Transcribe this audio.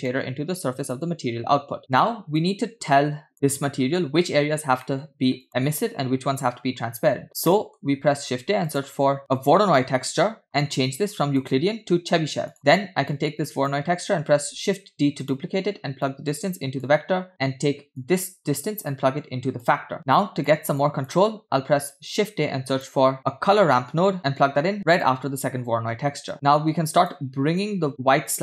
into the surface of the material output. Now we need to tell this material which areas have to be emissive and which ones have to be transparent. So we press Shift A and search for a Voronoi texture and change this from Euclidean to Chebyshev. Then I can take this Voronoi texture and press Shift D to duplicate it and plug the distance into the vector, and take this distance and plug it into the factor. Now to get some more control, I'll press Shift A and search for a color ramp node and plug that in right after the second Voronoi texture. Now we can start bringing the white